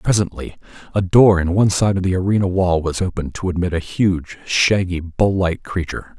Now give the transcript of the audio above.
Presently, a door in one side of the arena wall was opened to admit a huge, shaggy, bull-like creature.